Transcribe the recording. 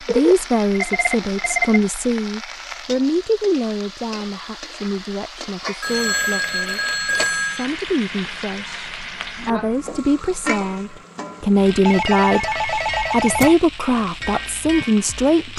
These various exhibits from the sea were immediately lowered down the hatch in the direction of the storage lockers, some to be eaten fresh, others to be preserved. Canadian replied, "A disabled craft that's sinking straight